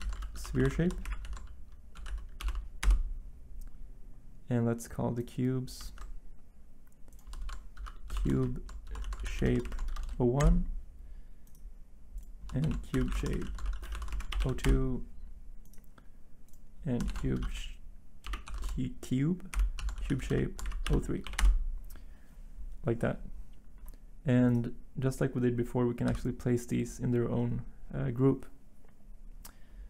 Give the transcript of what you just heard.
sphere shape. And let's call the cubes cube shape 01 and cube shape 02 and cube shape 03, like that. And just like we did before, we can actually place these in their own group.